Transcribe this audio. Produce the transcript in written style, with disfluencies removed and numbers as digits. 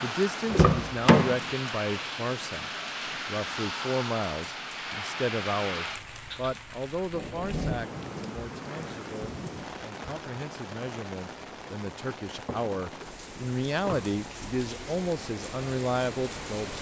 The distance is now reckoned by parsec, roughly 4 miles, instead of hours. But although the farsakh is a more tangible and comprehensive measurement than the Turkish hour, in reality it is almost as unreliable to go